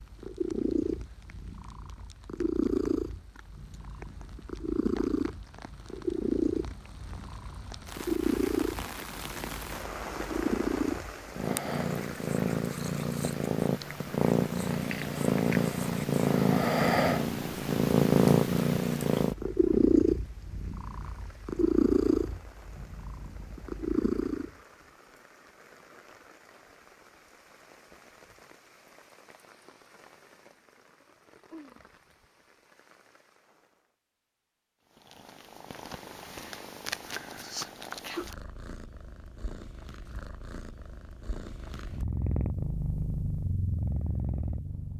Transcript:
(no speech)